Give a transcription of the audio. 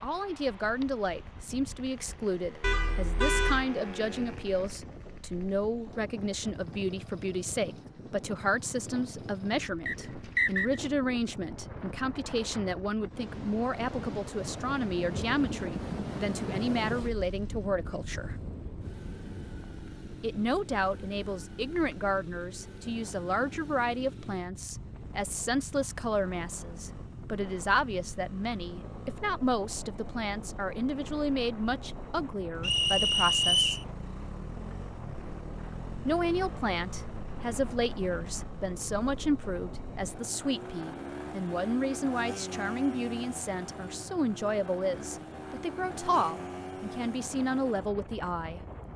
All idea of garden delight seems to be excluded, as this kind of judging appeals to no recognition of beauty for beauty's sake, but to hard systems of measurement and rigid arrangement and computation that one would think more applicable to astronomy or geometry than to any matter relating to horticulture. It no doubt enables ignorant gardeners to use a larger variety of plants as senseless color masses, but it is obvious that many, if not most, of the plants are individually made much uglier by the process. No annual plant has of late years been so much improved as the sweet pea, and one reason why its charming beauty and scent are so enjoyable is that they grow tall and can be seen on a level with the eye.